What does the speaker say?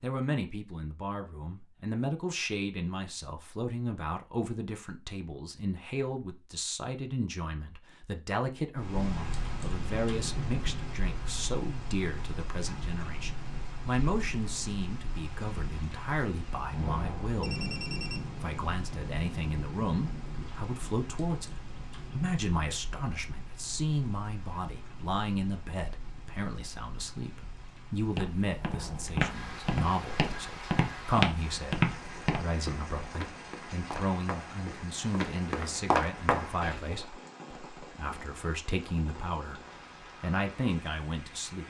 There were many people in the bar room, and the medical shade and myself floating about over the different tables inhaled with decided enjoyment the delicate aroma of the various mixed drinks so dear to the present generation. My motions seemed to be governed entirely by my will. If I glanced at anything in the room, I would float towards it. Imagine my astonishment at seeing my body lying in the bed, apparently sound asleep. You will admit the sensation was novel. "Come," he said, rising abruptly, and throwing the unconsumed end of his cigarette into the fireplace, after first taking the powder, and I think I went to sleep.